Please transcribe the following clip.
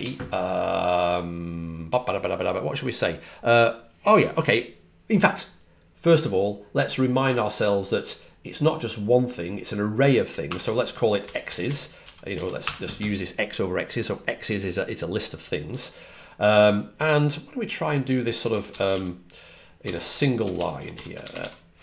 what should we say? Oh yeah, okay. In fact, first of all, let's remind ourselves that it's not just one thing, it's an array of things. So let's call it x's. You know, let's just use this x over x's. So x's is a list of things. And why don't we try and do this sort of in a single line here?